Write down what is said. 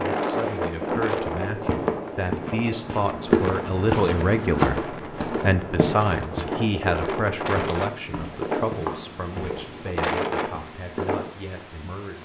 It suddenly occurred to Matthew that these thoughts were a little irregular, and besides, he had a fresh recollection of the troubles from which Phaeton had not yet emerged.